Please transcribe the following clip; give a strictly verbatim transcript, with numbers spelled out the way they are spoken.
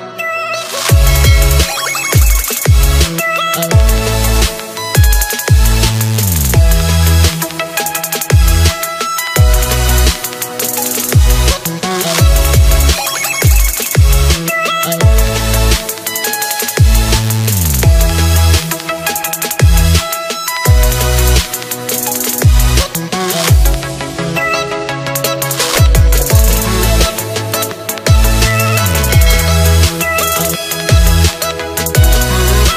(no speech)